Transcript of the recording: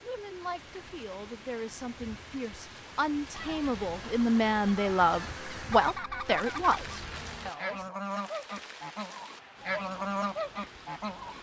Women like to feel that there is something fierce, untamable in the man they love. Well, there it was.